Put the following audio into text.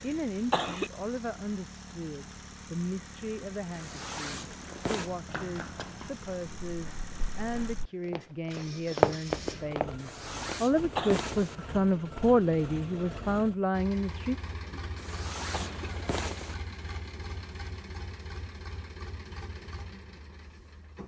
In an instant, Oliver understood the mystery of the handkerchief, the watches, the purses, and the curious game he had learned at Spain. Oliver Twist was the son of a poor lady who was found lying in the street.